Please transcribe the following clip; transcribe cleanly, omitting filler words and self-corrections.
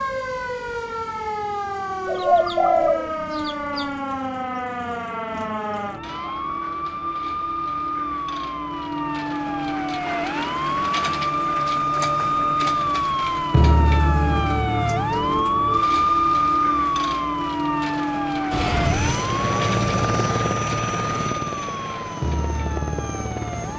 (no speech)